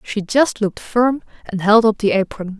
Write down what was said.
She just looked firm and held up the apron.